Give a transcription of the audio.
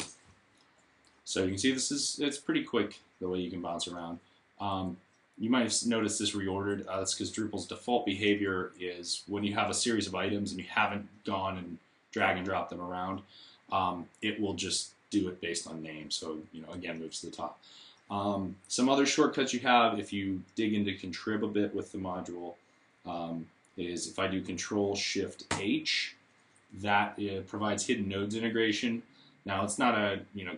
So you can see it's pretty quick the way you can bounce around. You might have noticed this reordered. That's because Drupal's default behavior is when you have a series of items and you haven't gone and drag and drop them around, it will just do it based on name. So, again, moves to the top. Some other shortcuts you have if you dig into Contrib a bit with the module is if I do Control-Shift-H, that provides hidden nodes integration. Now, it's not a